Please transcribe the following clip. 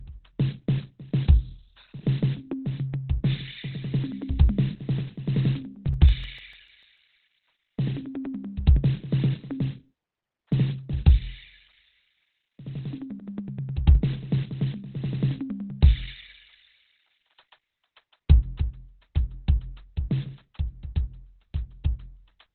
(no speech)